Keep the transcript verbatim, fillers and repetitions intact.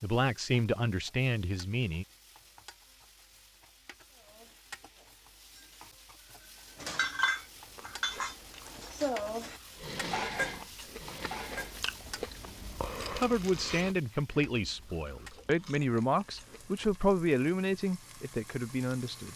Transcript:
The black seemed to understand his meaning. So, covered with sand and completely spoiled. Many remarks, which were probably illuminating if they could have been understood.